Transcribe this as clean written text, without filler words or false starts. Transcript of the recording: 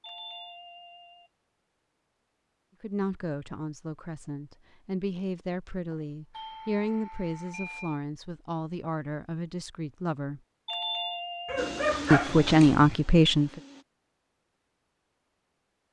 He could not go to Onslow Crescent and behave there prettily, hearing the praises of Florence with all the ardor of a discreet lover, which any occupation